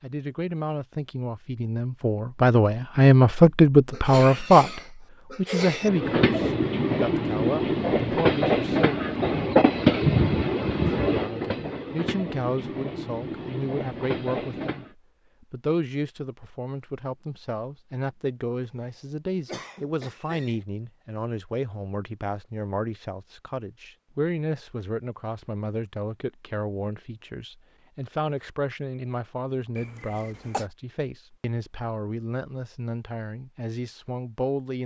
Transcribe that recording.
I did a great amount of thinking while feeding them, for, by the way, I am afflicted with the power of thought, which is a heavy curse. I got the cow up. The poor beasts were so... Neutron cows would sulk, and we would have great work with them. But those used to the performance would help themselves, and up they'd go as nice as a daisy. It was a fine evening, and on his way homeward he passed near Marty South's cottage. Weariness was written across my mother's delicate, careworn features, and found expression in my father's knit brows and dusty face, in his power relentless and untiring, as he swung boldly